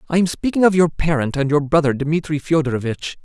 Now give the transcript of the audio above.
I am speaking of your parent and your brother, Dmitri Fyodorovich.